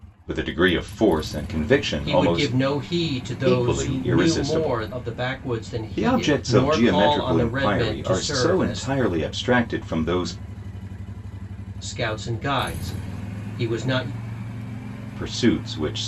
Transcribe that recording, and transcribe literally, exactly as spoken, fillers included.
with a degree of force and conviction he almost would give no heed to those who knew more of the backwoods than he did. The objects of geometrical inquiry are so entirely abstracted from those scouts and guides. He was not pursuits which